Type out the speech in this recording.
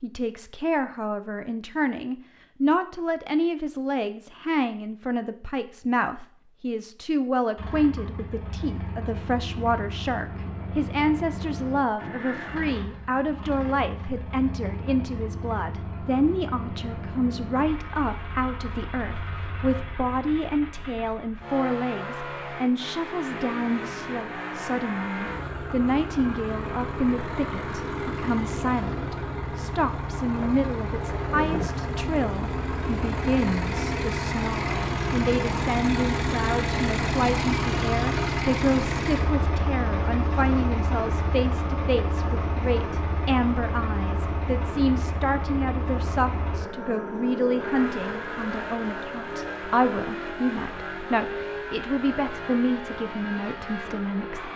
He takes care, however, in turning, not to let any of his legs hang in front of the pike's mouth. He is too well acquainted with the teeth of the freshwater shark. His ancestors' love of a free, out-of-door life had entered into his blood. Then the otter comes right up out of the earth, with body and tail and 4 legs, and shuffles down the slope suddenly. The nightingale up in the thicket becomes silent, stops in the middle of its highest trill, and begins to snarl. When they descend in clouds from their flight into the air, they grow stiff with terror on finding themselves face to face with great amber eyes that seem starting out of their sockets to go greedily hunting on their own account. I will, you might. No, it will be better for me to give him a note, Mr. Lennox.